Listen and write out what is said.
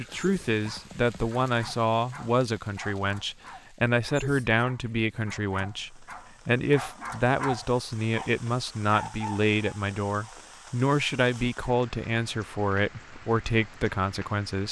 The truth is that the one I saw was a country wench, and I set her down to be a country wench. And if that was Dulcinea, it must not be laid at my door, nor should I be called to answer for it, or take the consequences.